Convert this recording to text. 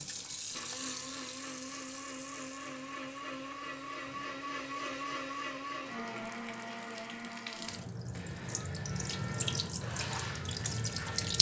(no speech)